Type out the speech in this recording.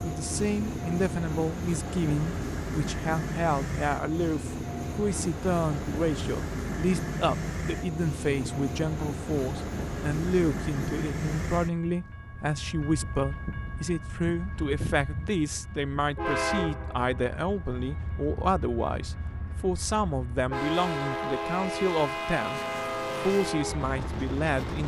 If the same indefinable is given, which has held a aloof Cauchy-Turn ratio, lift up the hidden face with gentle force and look into it imploringly as she whispered, "Is it true?" To effect this, they might proceed either openly or otherwise. For some of them belonging to the Council of 10, forces might be led in